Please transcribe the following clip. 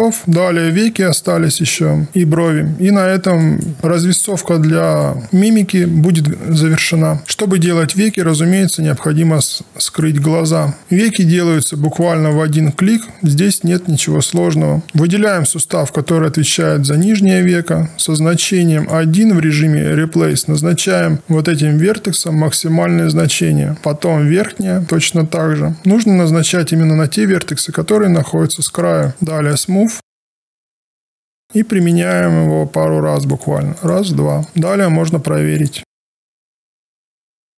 Далее веки остались еще и брови. И на этом разрисовка для мимики будет завершена. Чтобы делать веки, разумеется, необходимо скрыть глаза. Веки делаются буквально в один клик. Здесь нет ничего сложного. Выделяем сустав, который отвечает за нижнее веко. Со значением 1 в режиме Replace назначаем вот этим вертексом максимальное значение. Потом верхнее точно так же. Нужно назначать именно на те вертексы, которые находятся с краю. Далее Smooth. И применяем его пару раз буквально. Раз, два. Далее можно проверить.